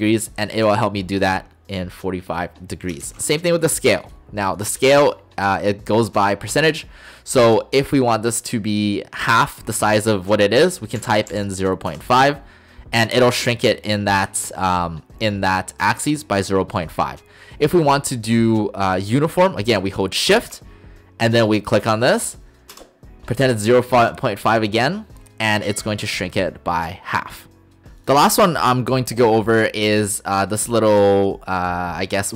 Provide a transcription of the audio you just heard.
degrees, and it will help me do that in 45 degrees. Same thing with the scale. Now the scale, it goes by percentage. So if we want this to be half the size of what it is, we can type in 0.5 and it'll shrink it in that axis by 0.5. If we want to do uniform, again, we hold shift and then we click on this, pretend it's 0.5 again, and it's going to shrink it by half. The last one I'm going to go over is this little, I guess,